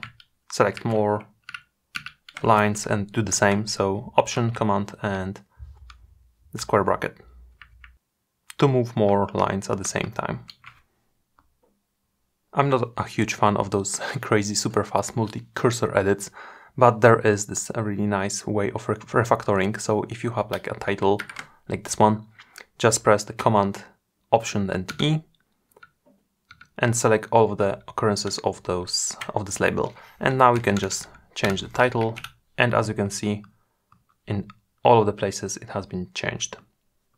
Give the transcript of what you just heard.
select more lines and do the same. So Option, Command, and the square bracket to move more lines at the same time. I'm not a huge fan of those crazy super fast multi-cursor edits, but there is this really nice way of refactoring. So if you have like a title like this one, just press the Command, Option, and E, and select all of the occurrences of this label. And now we can just change the title, and as you can see, in all of the places it has been changed.